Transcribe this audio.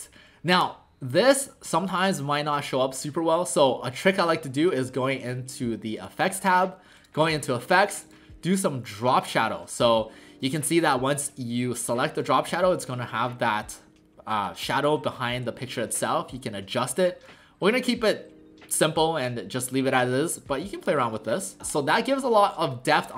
Now, this sometimes might not show up super well, so a trick I like to do is going into the effects tab, going into effects, do some drop shadow. So you can see that once you select the drop shadow, it's going to have that shadow behind the picture itself. You can adjust it. We're going to keep it simple and just leave it as is, but you can play around with this. So that gives a lot of depth